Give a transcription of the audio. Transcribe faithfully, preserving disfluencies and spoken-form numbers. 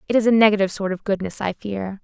It is a negative sort of goodness I fear.